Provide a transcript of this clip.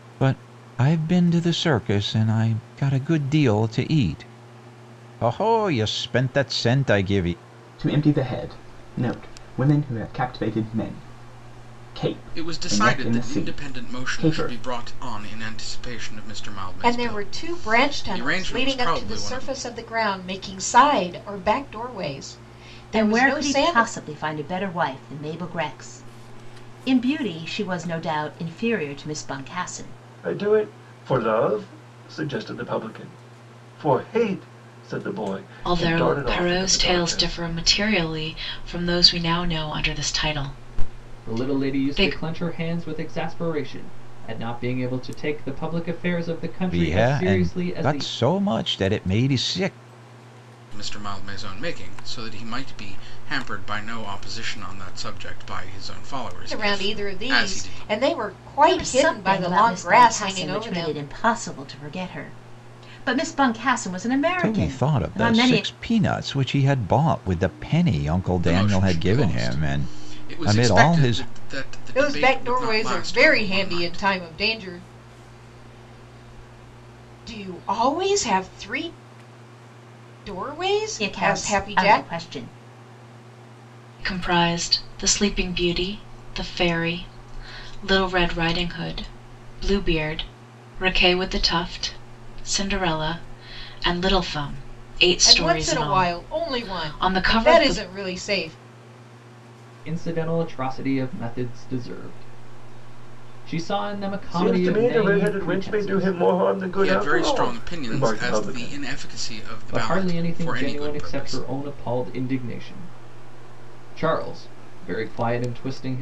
But I've been to the circus, and I got a good deal to eat." "Ho, you spent that cent I give 'ee." To empty the head. Note: women who have captivated men. Cape. It was decided that independent motion should be brought on in anticipation of Mr. Mildmay's And there were 2 branch tunnels leading up to the surface of the ground, making side or back doorways. And where could he possibly find a better wife than Mabel Grex? In beauty, she was no doubt inferior to Miss Boncassen. "I do it for love," suggested the publican. "For hate," said the boy. Although Perrault's tales differ materially from those we now know under this title. The little lady used to clench her hands with exasperation at not being able to take the public affairs of the country as seriously as got so much that it made him sick. Mr. Mildmay's own making, so that he might be hampered by no opposition on that subject by his own followers. Around either of these, and they were quite hidden by the long grass hanging over them. It impossible to forget her. But Miss Boncassen was an American. Tony thought of the 6 peanuts which he had bought with the penny Uncle Daniel had given him, and amid all his... Those back doorways are very handy in time of danger. Do you always have 3 doorways? Asked Happy Jack. Question. Comprised the Sleeping Beauty, the Fairy, Little Red Riding Hood, Bluebeard, Riquet with the Tuft, Cinderella, and Little Thumb. 8 stories in all. Once in a while, only one. On the cover that isn't really safe. Incidental atrocity of methods deserved. She saw in them a comedy of naive pretenses. Seems to me the red-headed wench may do him more harm than good after all. He had very strong opinions as to the inefficacy of the ballot, but hardly anything genuine except her own appalled indignation. Charles, very quiet and twisting